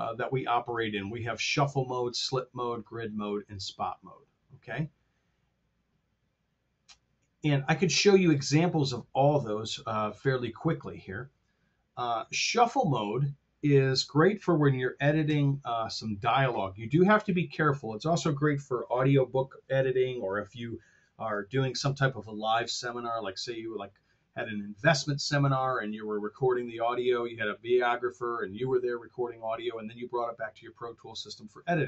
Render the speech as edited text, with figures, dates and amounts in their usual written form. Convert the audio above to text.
that we operate in. We have shuffle mode, slip mode, grid mode, and spot mode, okay? And I could show you examples of all those fairly quickly here. Shuffle mode is great for when you're editing some dialogue. You do have to be careful. It's also great for audiobook editing, or if you are doing some type of a live seminar, like say you had an investment seminar and you were recording the audio, you had a videographer and you were there recording audio, and then you brought it back to your Pro Tools system for editing.